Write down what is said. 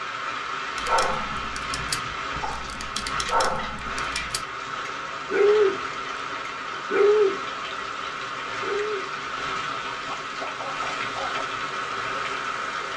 (no speech)